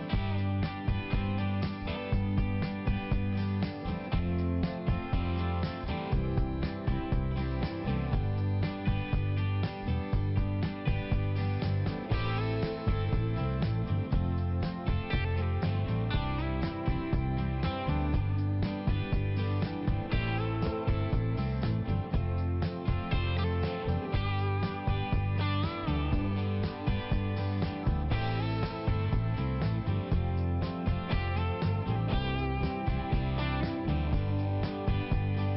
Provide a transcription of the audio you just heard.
(no speech)